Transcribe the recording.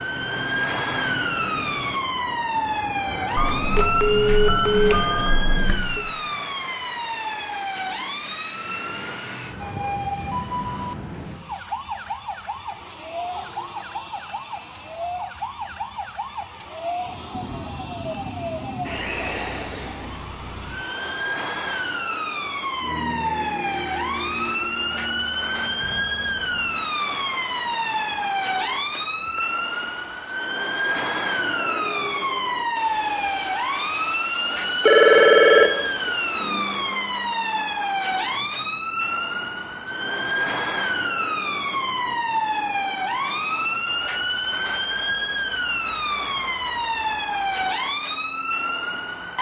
(no speech)